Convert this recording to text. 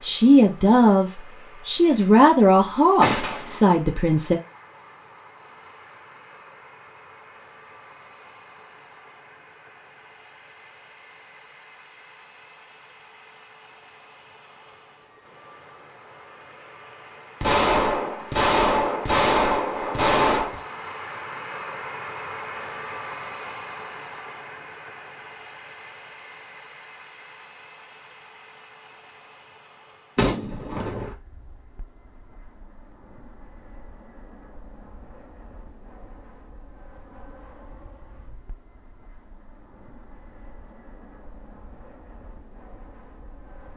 "She a dove? She is rather a hawk," sighed the princess.